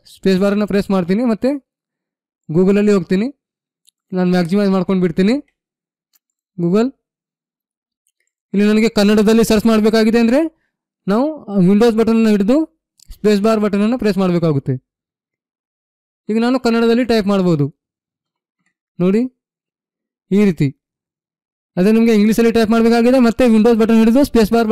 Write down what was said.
Space ಬಾರನ್ನು press ಮಾಡ್ತೀನಿ, ಮತ್ತು ಗೂಗಲಲ್ಲಿ ಹೋಗ್ತೀನಿ. ನಾನು ಮ್ಯಾಕ್ಸಿಮೈಸ್ ಮಾಡ್ಕೊಂಡು ಬಿಡ್ತೀನಿ ಗೂಗಲ್. ಇಲ್ಲಿ ನನಗೆ ಕನ್ನಡದಲ್ಲಿ ಸರ್ಚ್ ಮಾಡಬೇಕಾಗಿದೆ ಅಂದರೆ ನಾವು ವಿಂಡೋಸ್ ಬಟನನ್ನು ಹಿಡಿದು ಸ್ಪೇಸ್ ಬಾರ್ ಬಟನನ್ನು ಪ್ರೆಸ್ ಮಾಡಬೇಕಾಗುತ್ತೆ. ಈಗ ನಾನು ಕನ್ನಡದಲ್ಲಿ ಟೈಪ್ ಮಾಡ್ಬೋದು ನೋಡಿ ಈ ರೀತಿ. ಅದೇ ನಿಮಗೆ ಇಂಗ್ಲೀಷಲ್ಲಿ ಟೈಪ್ ಮಾಡಬೇಕಾಗಿದೆ, ಮತ್ತೆ ವಿಂಡೋಸ್ ಬಟನ್ ಹಿಡಿದು ಸ್ಪೇಸ್ ಬಾರ್